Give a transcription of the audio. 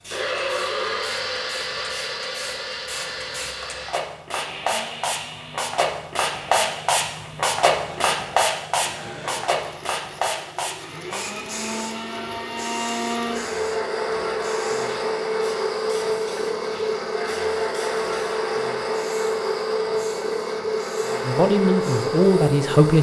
Embodiment of all that is hopeless